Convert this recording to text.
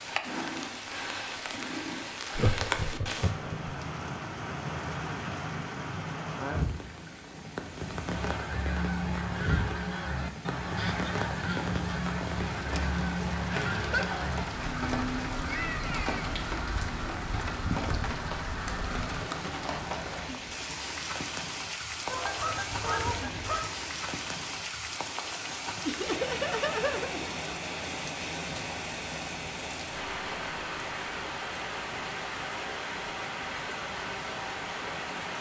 (no speech)